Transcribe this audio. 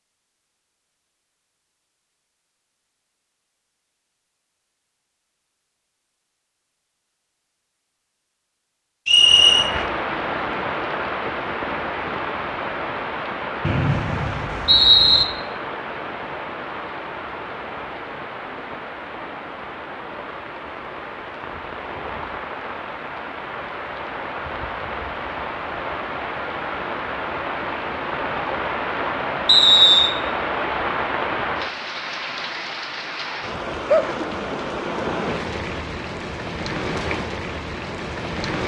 (no speech)